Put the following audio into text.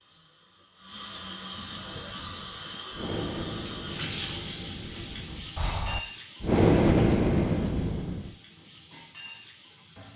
(no speech)